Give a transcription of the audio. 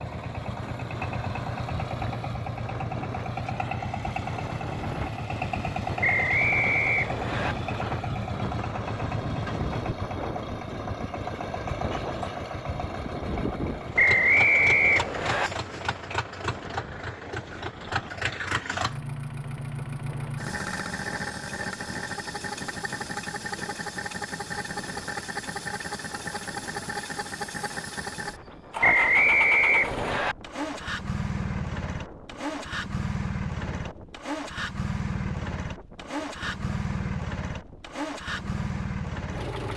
(no speech)